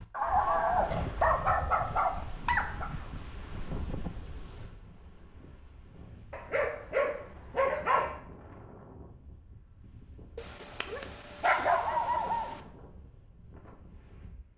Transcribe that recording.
(no speech)